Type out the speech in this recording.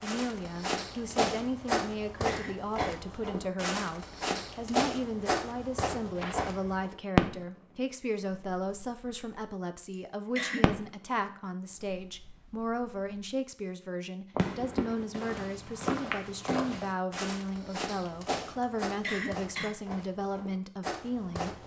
Amelia, who saved anything that may occur to the author to put into her mouth, has not even the slightest semblance of a live character. Shakespeare's Othello suffers from epilepsy, of which he has an attack on the stage. Moreover, in Shakespeare's version, Desdemona's murder is preceded by the strange vow of the kneeling Othello. Clever methods of expressing the development of feeling